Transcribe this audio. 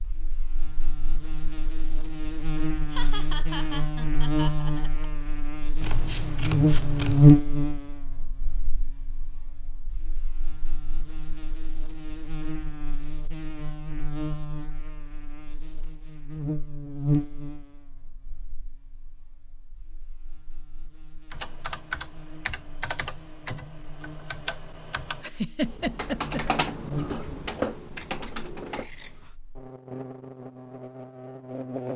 (no speech)